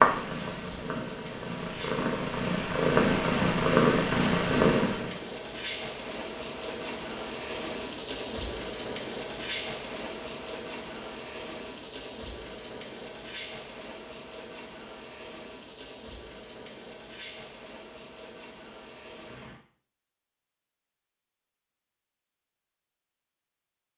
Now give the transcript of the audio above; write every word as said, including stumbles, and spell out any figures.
(no speech)